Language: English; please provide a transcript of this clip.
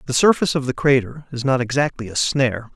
The surface of the crater is not exactly a snare.